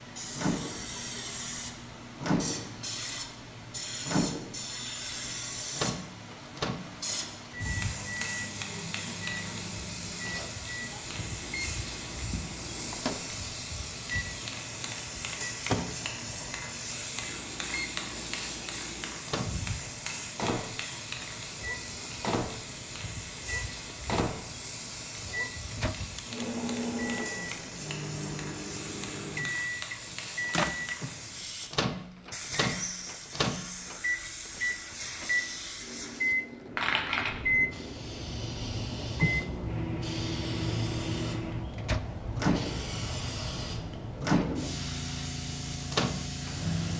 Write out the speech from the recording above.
(no speech)